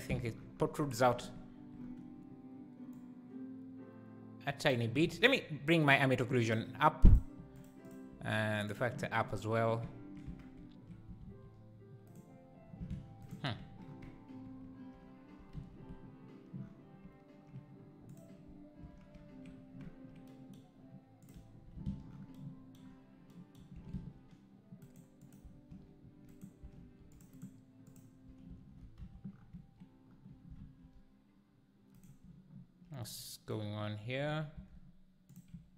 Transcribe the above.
I think it protrudes out a tiny bit. Let me bring my ambient occlusion up and the factor up as well. What's going on here?